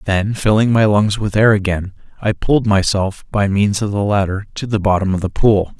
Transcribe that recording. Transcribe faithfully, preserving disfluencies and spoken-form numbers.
Then, filling my lungs with air again, I pulled myself, by means of the ladder, to the bottom of the pool.